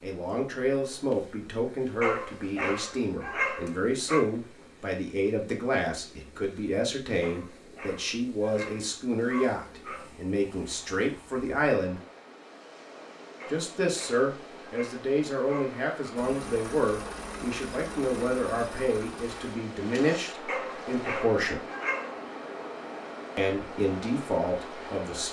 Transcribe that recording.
A long trail of smoke betokened her to be a steamer, and very soon, by the aid of the glass, it could be ascertained that she was a schooner yacht, and making straight for the island. "Just this, sir. As the days are only half as long as they were, we should like to know whether our pay is to be diminished in proportion, and in default of the